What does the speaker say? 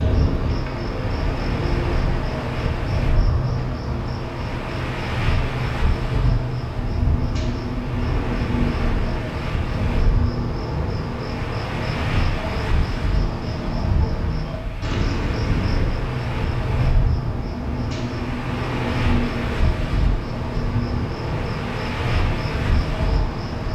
(no speech)